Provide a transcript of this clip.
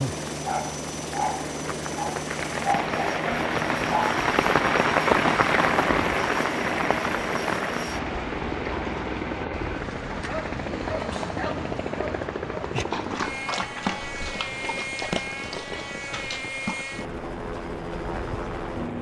(no speech)